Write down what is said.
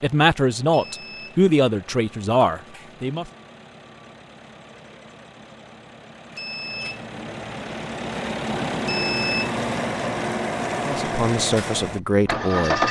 It matters not who the other traitors are. They must... Upon the surface of the great orb,